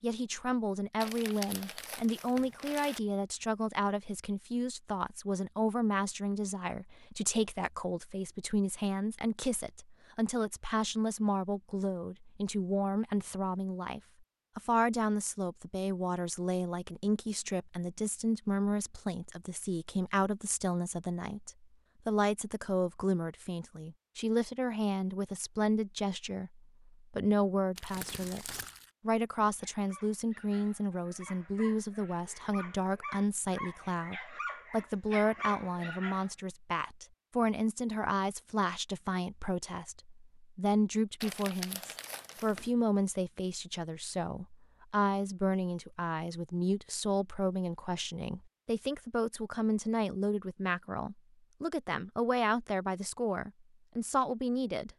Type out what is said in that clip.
yet he trembled in every limb, and the only clear idea that struggled out of his confused thoughts was an overmastering desire to take that cold face between his hands and kiss it until its passionless marble glowed into warm and throbbing life. Afar down the slope, the bay waters lay like an inky strip, and the distant, murmurous plaint of the sea came out of the stillness of the night. The lights at the cove glimmered faintly. She lifted her hand with a splendid gesture, but no word passed her lips. Right across the translucent greens and roses and blues of the west hung a dark, unsightly cloud, like the blurred outline of a monstrous bat. For an instant her eyes flashed defiant protest, then drooped before his. For a few moments they faced each other so, eyes burning into eyes with mute, soul-probing and questioning. "They think the boats will come in tonight loaded with mackerel. Look at them, away out there by the score. And salt will be needed.